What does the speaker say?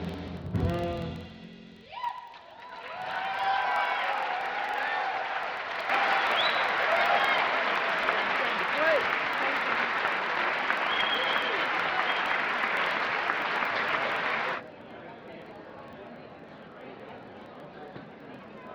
(no speech)